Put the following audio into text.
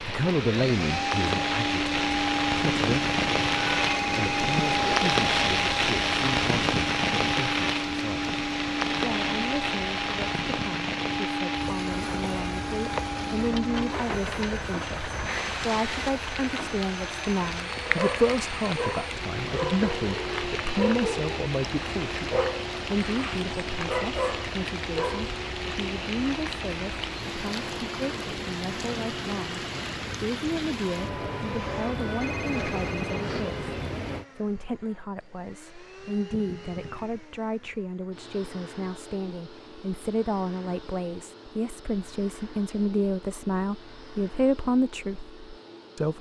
Colonel Delaney, who was an adjutant, fled and the powers previously of the ship soon answered the defense inside. Well, I'm listening to what's to come, she said calmly and ironically, and indeed I listened with interest, for I should like to understand what's the matter. For the first half of that time I did nothing but clear myself on my good fortune. Indeed, beautiful princess, answered Jason, if you would do me this service, promise to take it and let her life long. Gazing at Medea, he beheld a wonderful intelligence of her face. So intently hot it was, indeed, that it caught a dry tree under which Jason was now standing, and set it all in a light blaze. Yes, Prince Jason, answered Medea with a smile, you have hit upon the truth.